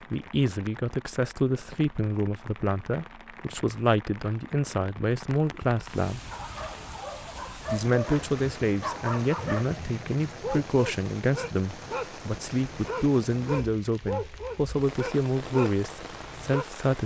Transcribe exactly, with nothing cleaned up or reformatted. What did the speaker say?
We easily got access to the sleeping room of the planter, which was lighted on the inside by a small glass lamp. These men torture their slaves and yet do not take any precaution against them, but sleep with doors and windows open, possible to see a more glorious, self-satisfied